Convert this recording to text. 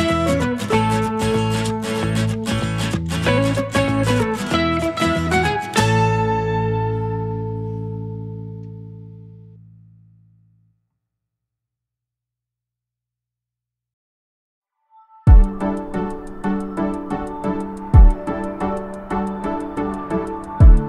(no speech)